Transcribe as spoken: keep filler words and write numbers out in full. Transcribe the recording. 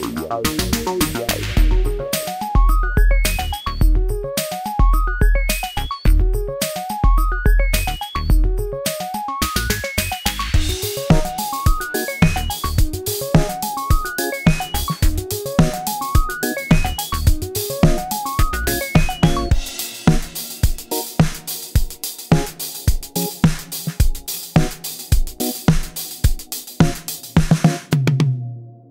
(no speech)